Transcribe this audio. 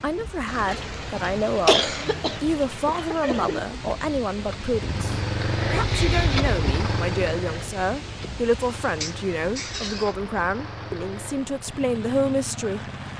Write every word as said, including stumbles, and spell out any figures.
I never had, that I know of, either father or mother, or anyone but Prudence. Perhaps you don't know me, my dear young sir. Your little friend, you know, of the Golden Crown. Feelings seem to explain the whole mystery.